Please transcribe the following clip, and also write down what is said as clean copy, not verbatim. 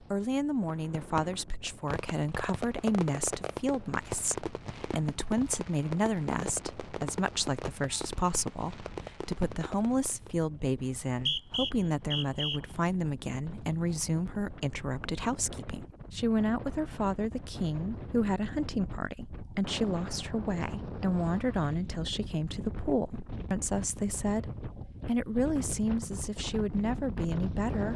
Early in the morning, their father's pitchfork had uncovered a nest of field mice, and the twins had made another nest, as much like the first as possible, to put the homeless field babies in, hoping that their mother would find them again and resume her interrupted housekeeping. She went out with her father, the king, who had a hunting party, and she lost her way and wandered on until she came to the pool. "Princess," they said, "and it really seems as if she would never be any better."